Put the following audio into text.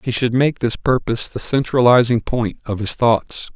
He should make this purpose the centralizing point of his thoughts.